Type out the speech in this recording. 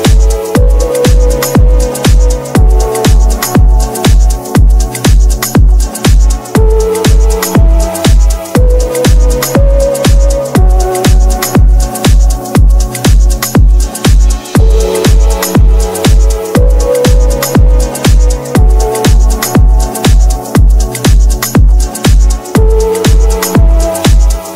(no speech)